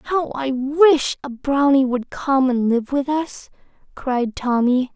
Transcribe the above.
"How I wish a brownie would come and live with us," cried Tommy.